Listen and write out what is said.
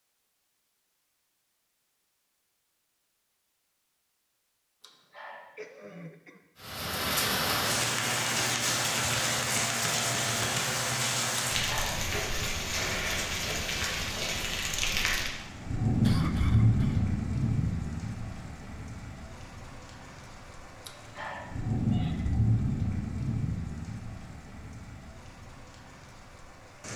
(no speech)